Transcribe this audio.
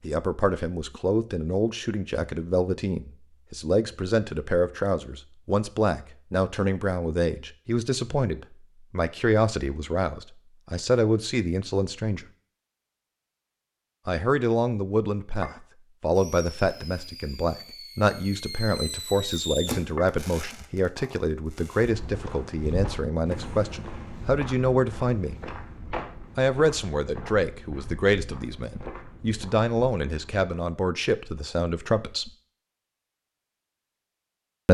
The upper part of him was clothed in an old shooting jacket of velveteen. His legs presented a pair of trousers, once black, now turning brown with age. He was disappointed. My curiosity was roused. I said I would see the insolent stranger. I hurried along the woodland path, followed by the fat domestic in black. Not used apparently to force his legs into rapid motion, he articulated with the greatest difficulty in answering my next question. "How did you know where to find me?" "I have read somewhere that Drake, who was the greatest of these men, used to dine alone in his cabin on board ship to the sound of trumpets."